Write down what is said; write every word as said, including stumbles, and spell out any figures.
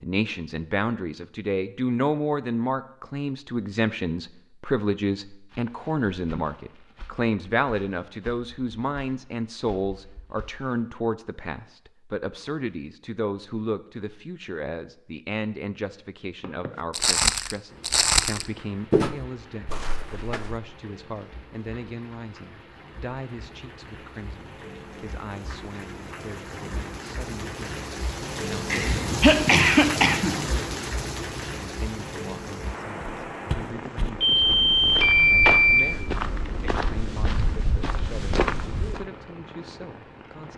The nations and boundaries of today do no more than mark claims to exemptions, privileges, and corners in the market, claims valid enough to those whose minds and souls are turned towards the past, but absurdities to those who look to the future as the end and justification of our present stresses. The Count became pale as death. The blood rushed to his heart, and then again rising, dyed his cheeks with crimson. His eyes swam with tears, suddenly continued to walk in silence. He refrained from Mary, exclaimed Monte Cristo, shuddering. Who could have told you so, Constance?